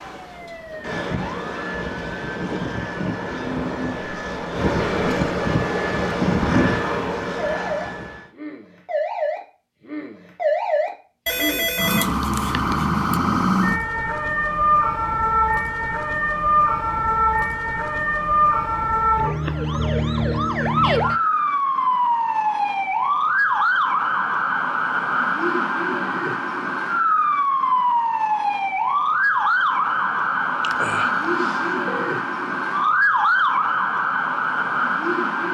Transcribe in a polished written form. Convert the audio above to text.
(no speech)